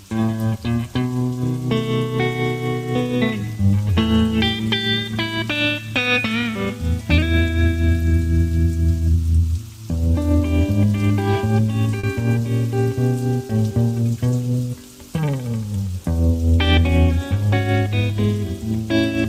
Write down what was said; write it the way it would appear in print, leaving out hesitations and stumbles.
(no speech)